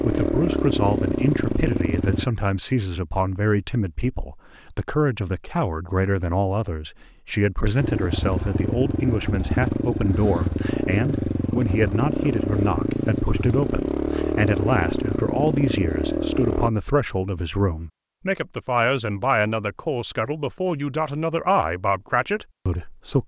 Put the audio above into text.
With the brusque resolve and intrepidity that sometimes seizes upon very timid people, the courage of the coward greater than all others, she had presented herself at the old Englishman's half-open door, and, when he had not heeded her knock, had pushed it open, and at last, after all these years, stood upon the threshold of his room. "Make up the fires and buy another coal-scuttle before you dot another I, Bob Cratchit." "So